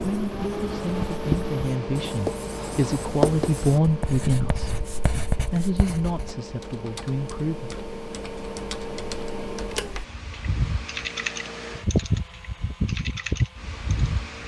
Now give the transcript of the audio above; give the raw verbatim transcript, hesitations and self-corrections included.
When the greatest thing to think of ambition is a quality born within us, and it is not susceptible to improvement.